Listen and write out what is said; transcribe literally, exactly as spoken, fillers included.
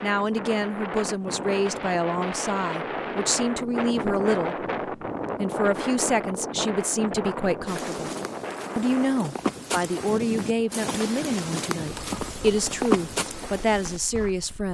Now and again her bosom was raised by a long sigh, which seemed to relieve her a little, and for a few seconds she would seem to be quite comfortable. How do you know? By the order you gave not to admit anyone tonight. It is true, but that is a serious friend.